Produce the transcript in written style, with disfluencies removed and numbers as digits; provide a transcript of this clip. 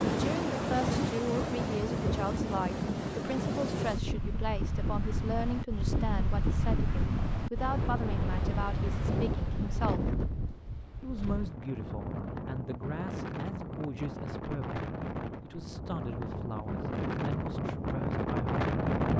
During the first 2 or 3 years of the child's life the principal stress should be placed upon his learning to understand what is said to him, without bothering much about his speaking himself. It was most beautiful, and the grass as gorgeous as purple. It was studded with flowers, and was traversed by rain.